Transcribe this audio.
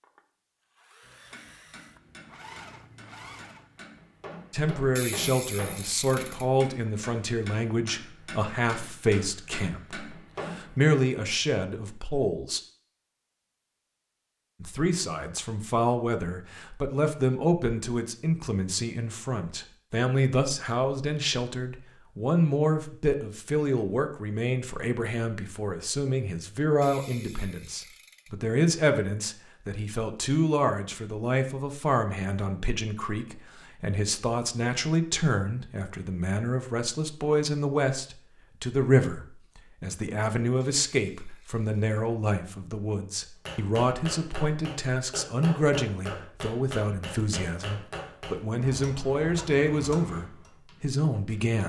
Temporary shelter of the sort called in the frontier language a half-faced camp. Merely a shed of poles. 3 sides from foul weather, but left them open to its inclemency in front. Family thus housed and sheltered, one more bit of filial work remained for Abraham before assuming his virile independence. But there is evidence that he felt too large for the life of a farmhand on Pigeon Creek, and his thoughts naturally turned, after the manner of restless boys in the West, to the river as the avenue of escape from the narrow life of the woods. He wrought his appointed tasks ungrudgingly, though without enthusiasm. But when his employer's day was over, his own began.